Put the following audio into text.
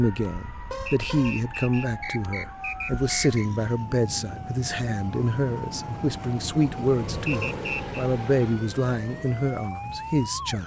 again that he had come back to her, and was sitting by her bedside with his hand in hers and whispering sweet words to her, while a baby was lying in her arms, his child.